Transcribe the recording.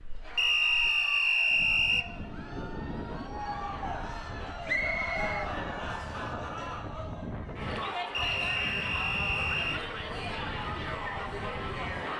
(no speech)